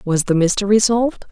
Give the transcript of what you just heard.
Was the mystery solved?